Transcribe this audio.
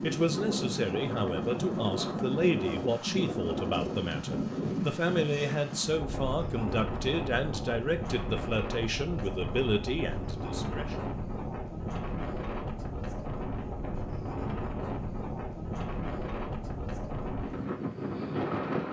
It was necessary, however, to ask the lady what she thought about the matter. The family had so far conducted and directed the flirtation with ability and discretion.